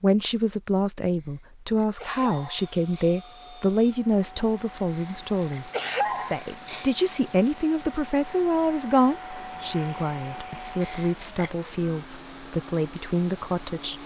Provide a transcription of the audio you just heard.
When she was at last able to ask how she came there, the lady nurse told the following story. "Say, did you see anything of the Professor while I was gone?" she inquired. Slippery stubble fields that lay between the cottage